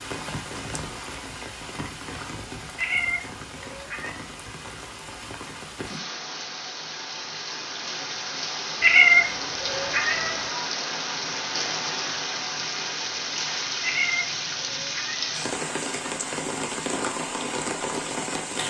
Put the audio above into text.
(no speech)